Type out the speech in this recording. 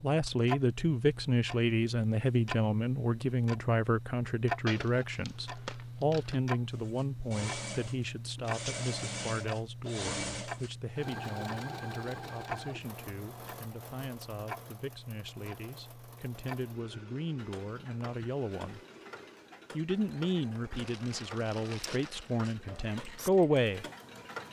Lastly, the two Vixenish ladies and the heavy gentleman were giving the driver contradictory directions, all tending to the one point that he should stop at Mrs. Bardell's door, which the heavy gentleman, in direct opposition to and defiance of the Vixenish ladies, contended was a green door and not a yellow one. "You didn't mean," repeated Mrs. Rattle with great scorn and contempt. "Go away."